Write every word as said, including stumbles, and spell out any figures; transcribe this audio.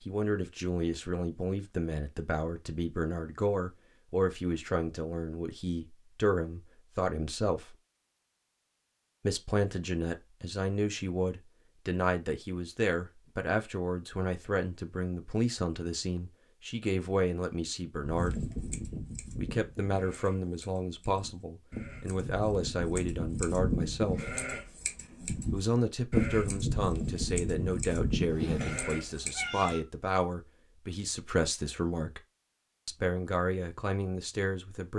He wondered if Julius really believed the man at the Bower to be Bernard Gore, or if he was trying to learn what he, Durham, thought himself. Miss Plantagenet, as I knew she would, denied that he was there, but afterwards, when I threatened to bring the police onto the scene, she gave way and let me see Bernard. We kept the matter from them as long as possible, and with Alice I waited on Bernard myself. It was on the tip of Durham's tongue to say that no doubt Jerry had been placed as a spy at the Bower, but he suppressed this remark. Berengaria, climbing the stairs with a